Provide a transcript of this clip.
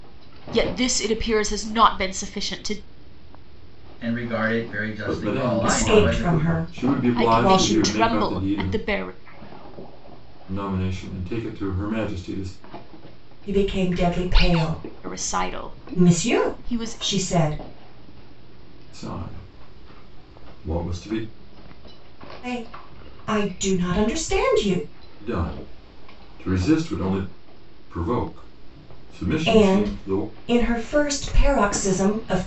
Yet this, it appears, has not been sufficient to... And regarded very justly escaped from her. She would be obliged to tremble at the bare nomination and take it to Her Majesty. He became deadly pale. A recital. Monsieur, he was... She said. Son, what was to be? I do not understand you. Done. To resist would only provoke. Submission. And in her first paroxysm of